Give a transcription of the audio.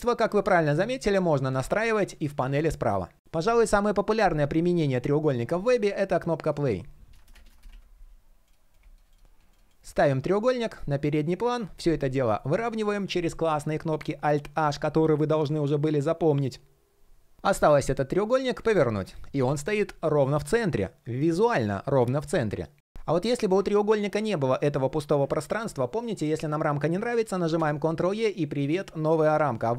Качество, как вы правильно заметили, можно настраивать и в панели справа. Пожалуй, самое популярное применение треугольника в вебе — это кнопка Play. Ставим треугольник на передний план, все это дело выравниваем через классные кнопки Alt-H, которые вы должны уже были запомнить. Осталось этот треугольник повернуть, и он стоит ровно в центре, визуально ровно в центре. А вот если бы у треугольника не было этого пустого пространства, помните, если нам рамка не нравится, нажимаем Ctrl-E и привет, новая рамка.